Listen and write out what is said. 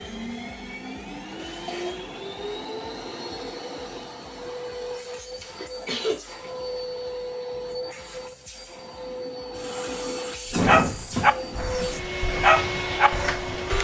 (no speech)